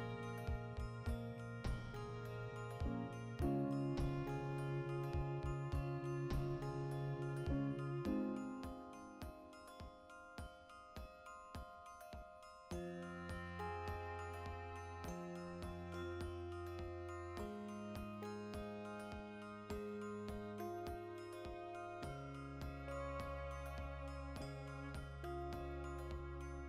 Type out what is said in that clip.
(no speech)